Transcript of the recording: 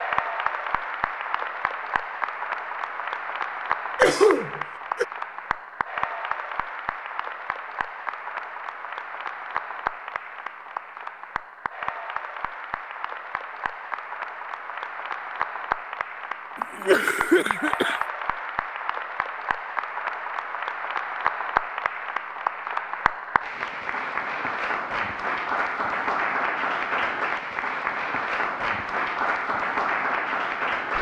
(no speech)